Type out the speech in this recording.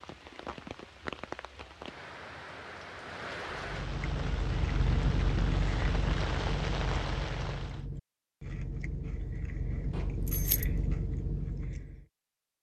(no speech)